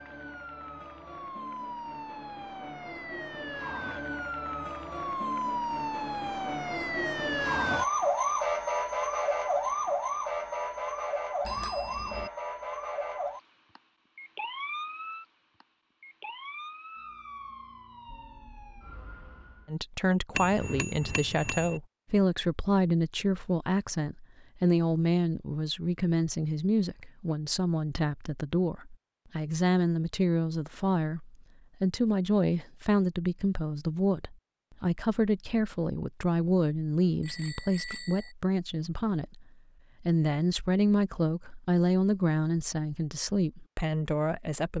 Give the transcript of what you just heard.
And turned quietly into the chateau. Felix replied in a cheerful accent, and the old man was recommencing his music when someone tapped at the door. I examined the materials of the fire, and to my joy found it to be composed of wood. I covered it carefully with dry wood and leaves and placed wet branches upon it, and then, spreading my cloak, I lay on the ground and sank into sleep. Pandora, as